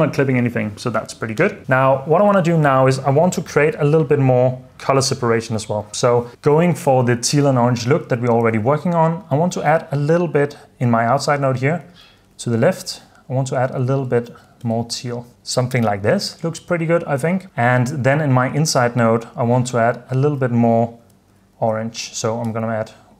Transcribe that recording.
not clipping anything, so that's pretty good. Now, what I want to do now is I want to create a little bit more color separation as well. So going for the teal and orange look that we're already working on, I want to add a little bit in my outside node here to the left. I want to add a little bit more teal. Something like this looks pretty good, I think. And then in my inside node, I want to add a little bit more orange. So I'm going to add